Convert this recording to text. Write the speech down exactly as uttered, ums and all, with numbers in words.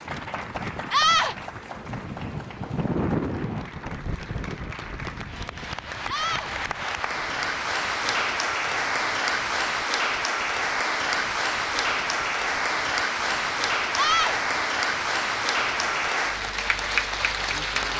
(no speech)